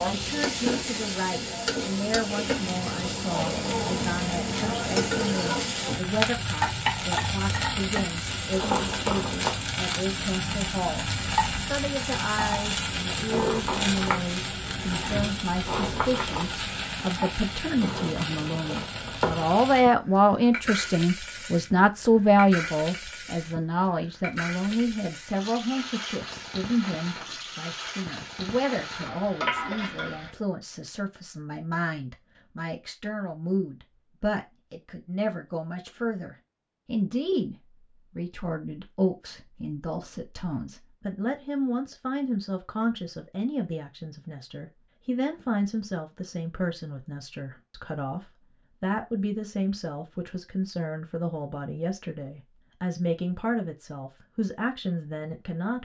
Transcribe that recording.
I turned to the right, and there once more I saw, as I had just as he knew, the weathercock that watched the wind over the stables at Oldcastle Hall. Study of the eyes and the ears and the nose confirmed my suspicions of the paternity of Maloney. But all that, while interesting, was not so valuable as the knowledge that Maloney had several handkerchiefs given him by Skinner. The weather could always easily influence the surface of my mind, my external mood, but it could never go much further. "Indeed," retorted Oakes in dulcet tones. "But let him once find himself conscious of any of the actions of Nestor, he then finds himself the same person with Nestor. Cut off, that would be the same self which was concerned for the whole body yesterday, as making part of itself, whose actions then it cannot